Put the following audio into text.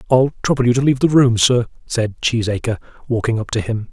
"I'll trouble you to leave the room, sir," said Cheesacre, walking up to him.